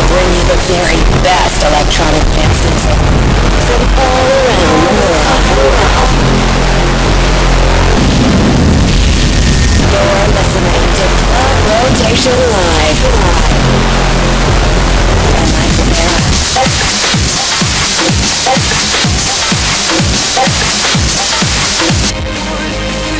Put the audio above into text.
bring you the very best electronic dance music from all around the world. You're listening to Club Rotation Live.